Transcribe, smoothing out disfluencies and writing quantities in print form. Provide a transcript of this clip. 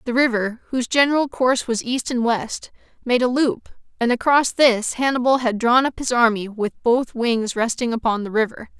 The river, whose general course was east and west, made a loop, and across this Hannibal had drawn up his army with both wings resting upon the river.